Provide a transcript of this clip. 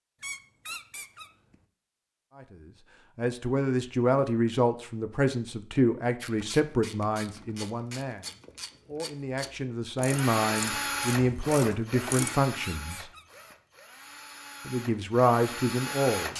As to whether this duality results from the presence of two actually separate minds in the one man, or in the action of the same mind in the employment of different functions, that gives rise to them all.